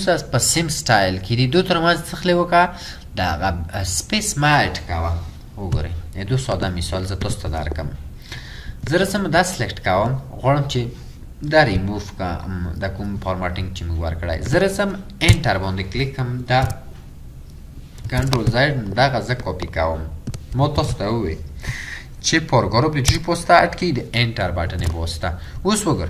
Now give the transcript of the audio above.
په سیم سټایل کې د دو ترمنځ څخه وکړه دا سپیس ما اډ کوه وګورئ دو ساده مثال زه تاسو ته درکړم زه رسم دا سلیکټ کوم غواړم چې دا ریموف کوم دا کوم فارمټینګ چې موږ ورکړی زه رسم انټر باندې کلیک کوم دا کنټرول زد دغه زه کاپي کوم ما تاسو ته ووایي چې پارګراف د چی پوسټ اډ کړي د انټر بټن یې واسطه اوس وګورئ